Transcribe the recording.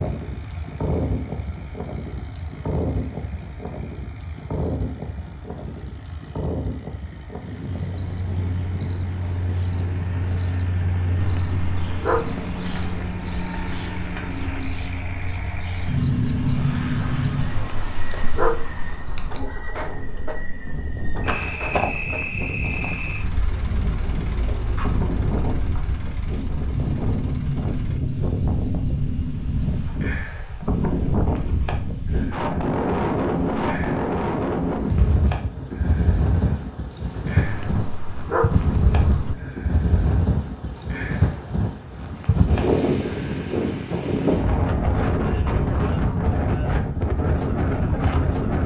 (no speech)